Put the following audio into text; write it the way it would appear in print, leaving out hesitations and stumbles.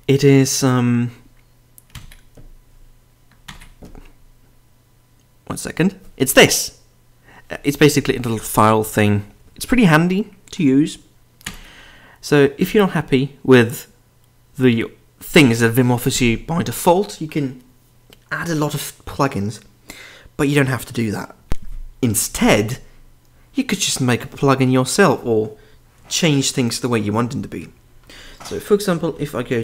It is, one second, it's this. It's basically a little file thing. It's pretty handy to use. So if you're not happy with the things that Vim offers you by default, you can add a lot of plugins, but you don't have to do that. Instead, you could just make a plugin yourself or change things the way you want them to be. So for example, if I go